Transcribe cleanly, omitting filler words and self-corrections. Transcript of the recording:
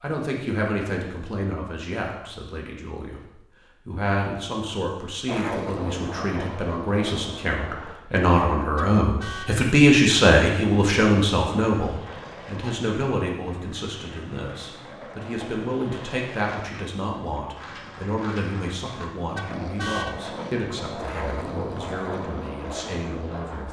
"I don't think you have anything to complain of as yet," said Lady Julia, who had in some sort perceived that Lily's retreat had been on Grace's account, and not on her own. "If it be as you say, he will have shown himself noble, and his nobility will have consisted in this, that he has been willing to take that which he does not want, in order that he may succor one whom he loves. He did accept the hand, for it was very openly and staying all over with